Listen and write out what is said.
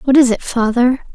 What is it, Father?